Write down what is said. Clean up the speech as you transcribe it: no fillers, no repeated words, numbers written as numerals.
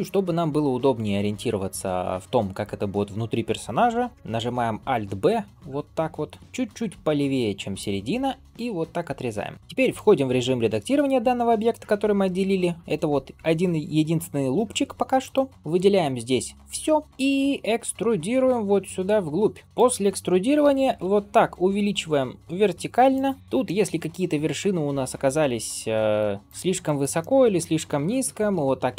Чтобы нам было удобнее ориентироваться в том, как это будет внутри персонажа, нажимаем Alt-B, вот так вот, чуть-чуть полевее, чем середина, и вот так отрезаем. Теперь входим в режим редактирования данного объекта, который мы отделили. Это вот один единственный лупчик пока что. Выделяем здесь все и экструдируем вот сюда вглубь. После экструдирования вот так увеличиваем вертикально. Тут, если какие-то вершины у нас оказались слишком высоко или слишком низко, мы вот так